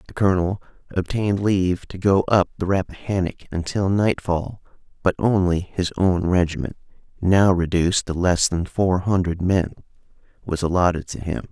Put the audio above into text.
The colonel obtained leave to go up the Rappahannock until nightfall, but only his own regiment, now reduced to less than 400 men, was allotted to him.